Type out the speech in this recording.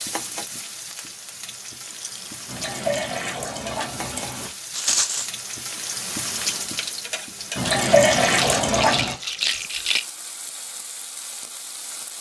(no speech)